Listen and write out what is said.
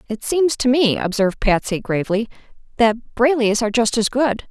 "It seems to me," observed Patsy gravely, "that Brayleys are just as good."